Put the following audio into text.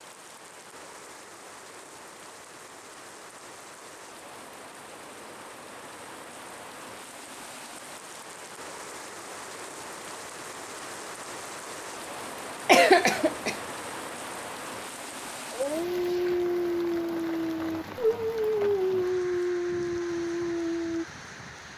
(no speech)